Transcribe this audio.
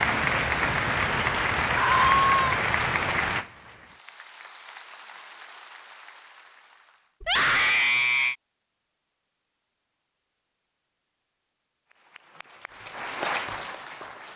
(no speech)